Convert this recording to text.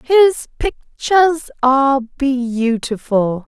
His pictures are beautiful.